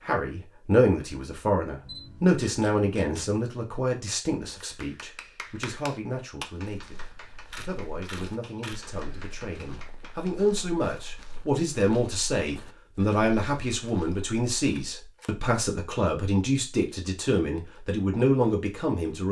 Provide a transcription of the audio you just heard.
Harry, knowing that he was a foreigner, noticed now and again some little acquired distinctness of speech, which is hardly natural to a native, but otherwise there was nothing in his tongue to betray him. Having earned so much, what is there more to say than that I am the happiest woman between the seas? The pass at the club had induced Dick to determine that it would no longer become him to